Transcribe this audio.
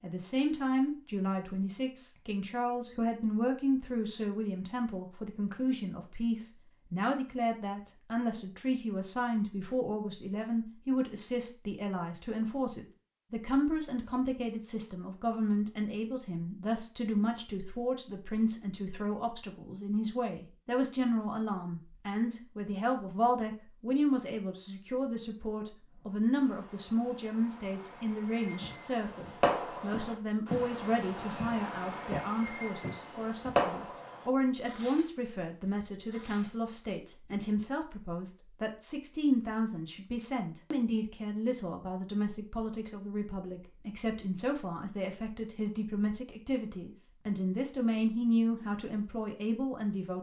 At the same time, July 26, King Charles, who had been working through Sir William Temple for the conclusion of peace, now declared that, unless the treaty was signed before August 11, he would assist the allies to enforce it. The cumbrous and complicated system of government enabled him thus to do much to thwart the prince and to throw obstacles in his way. There was general alarm, and, with the help of Waldeck, William was able to secure the support of a number of the small German states in the Rhenish circle, most of them always ready to hire out their armed forces for a subsidy. Orange at once referred the matter to the Council of State, and himself proposed that 16,000 should be sent. He indeed cared little about the domestic politics of the Republic, except in so far as they affected his diplomatic activities, and in this domain he knew how to employ able and devoted